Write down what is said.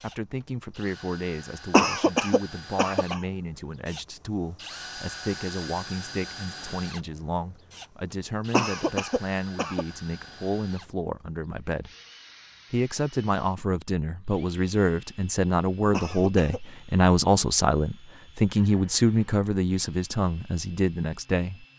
After thinking for 3 or 4 days as to what I should do with the bar I had made into an edged tool, as thick as a walking stick and 20 inches long, I determined that the best plan would be to make a hole in the floor under my bed. He accepted my offer of dinner, but was reserved and said not a word the whole day, and I was also silent, thinking he would soon recover the use of his tongue as he did the next day.